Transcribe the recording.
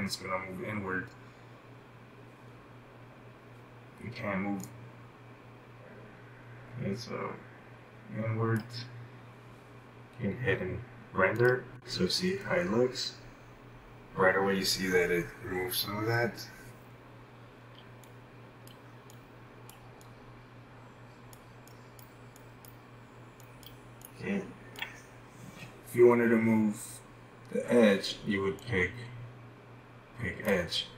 It's gonna move inward. You can't move. Okay, so inward. You can hit and render. So see how it looks. Right away you see that it removes some of that. Okay. If you wanted to move the edge, you would pick edge.